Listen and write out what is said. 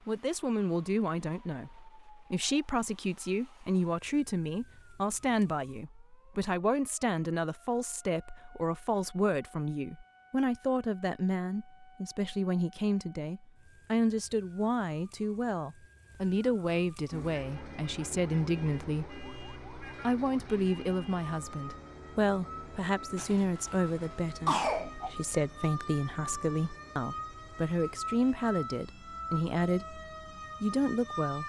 What this woman will do, I don't know. If she prosecutes you, and you are true to me, I'll stand by you. But I won't stand another false step or a false word from you. When I thought of that man, especially when he came today, I understood why too well. Alida waved it away as she said indignantly, I won't believe ill of my husband. Well, perhaps the sooner it's over the better, she said faintly and huskily. But her extreme pallor did, and he added, You don't look well.